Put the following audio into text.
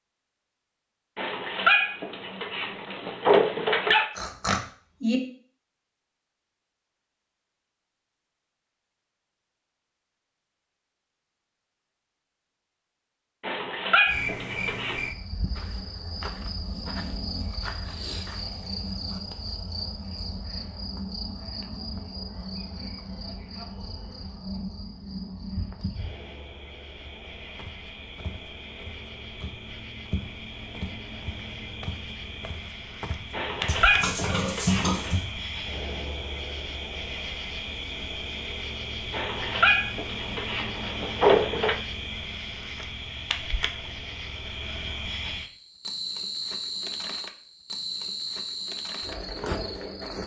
(no speech)